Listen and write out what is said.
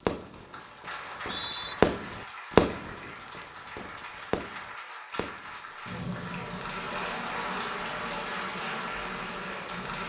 (no speech)